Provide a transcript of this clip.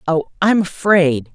Oh, I'm afraid.